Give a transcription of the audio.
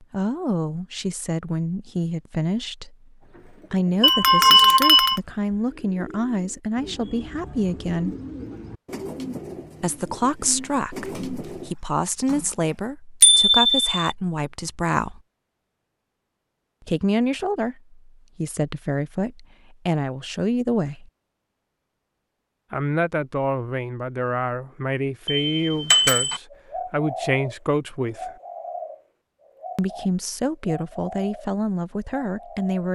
"Oh," she said when he had finished, "I know that this is true from the kind look in your eyes, and I shall be happy again." As the clock struck, he paused in its labor, took off his hat, and wiped his brow. "Take me on your shoulder," he said to Fairyfoot, "and I will show you the way." "I'm not at all vain, but there are mighty few birds I would change coats with." Became so beautiful that he fell in love with her, and they were